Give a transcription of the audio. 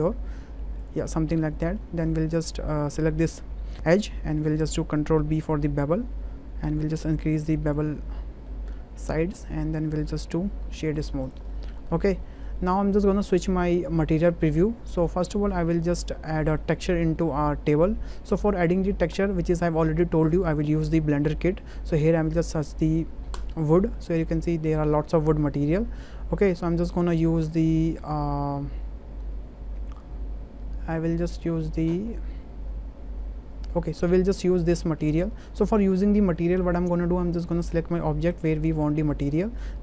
So yeah, something like that. Then we'll just select this edge and we'll just do Control B for the bevel, and we'll just increase the bevel sides, and then we'll just do shade smooth. Okay, now I'm just gonna switch my material preview. So first of all, I will just add a texture into our table. So for adding the texture, which is I've already told you, I will use the Blender kit. So here I will just search the wood. So you can see there are lots of wood material. Okay, so I'm just gonna use the okay, so we'll just use this material. So for using the material, what I'm going to do, I'm just going to select my object where we want the material.